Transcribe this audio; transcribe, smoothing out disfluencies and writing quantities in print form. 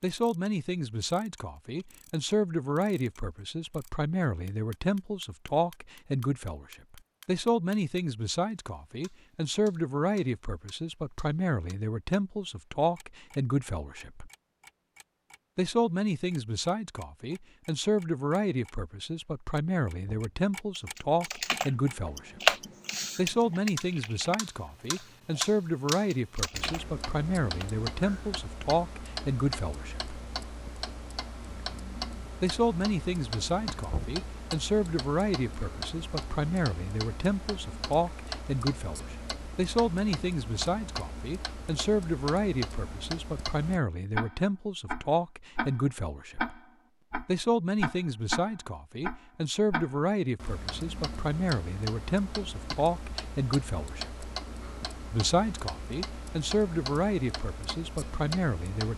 They sold many things besides coffee, and served a variety of purposes, but primarily they were temples of talk and good fellowship. They sold many things besides coffee, and served a variety of purposes, but primarily they were temples of talk and good fellowship. They sold many things besides coffee, and served a variety of purposes, but primarily they were temples of talk and good fellowship. They sold many things besides coffee, and served a variety of purposes, but primarily they were temples of talk and good fellowship. They sold many things besides coffee, and served a variety of purposes, but primarily they were temples of talk and good fellowship. They sold many things besides coffee, and served a variety of purposes, but primarily they were temples of talk and good fellowship. They sold many things besides coffee, and served a variety of purposes, but primarily they were temples of talk and good fellowship. Besides coffee, and served a variety of purposes, but primarily they were